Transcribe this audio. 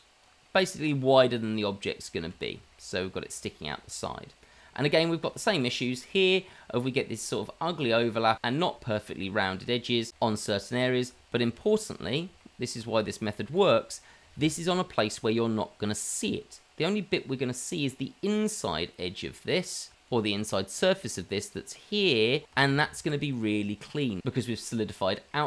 basically wider than the object's going to be. So we've got it sticking out the side. And again, we've got the same issues here of we get this sort of ugly overlap and not perfectly rounded edges on certain areas. But importantly, this is why this method works, this is on a place where you're not going to see it. The only bit we're going to see is the inside edge of this, or the inside surface of this that's here, and that's going to be really clean because we've solidified out